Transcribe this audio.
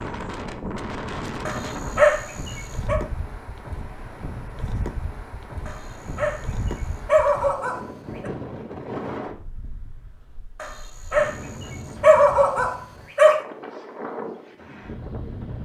(no speech)